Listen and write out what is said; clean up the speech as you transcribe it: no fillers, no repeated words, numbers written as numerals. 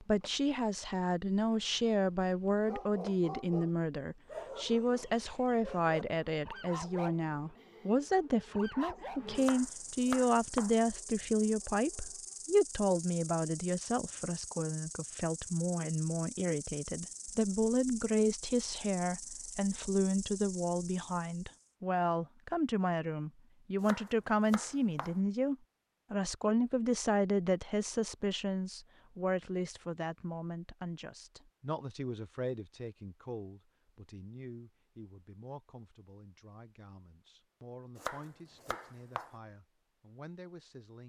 but she has had no share by word or deed in the murder. She was as horrified at it as you are now. Was that the footman who came to you after death to fill your pipe? You told me about it yourself. Raskolnikov felt more and more irritated. The bullet grazed his hair and flew into the wall behind. Well, come to my room. You wanted to come and see me, didn't you? Raskolnikov decided that his suspicions were, at least for that moment, unjust. Not that he was afraid of taking cold, but he knew he would be more comfortable in dry garments, more on the pointed sticks near the fire, and when they were sizzling